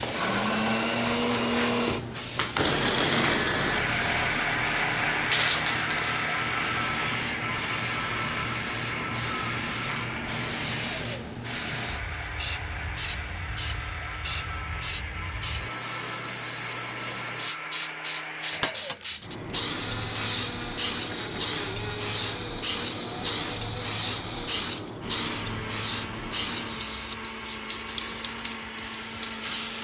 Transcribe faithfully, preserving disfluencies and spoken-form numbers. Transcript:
(no speech)